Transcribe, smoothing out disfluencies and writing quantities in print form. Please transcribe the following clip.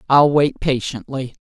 I'll wait patiently.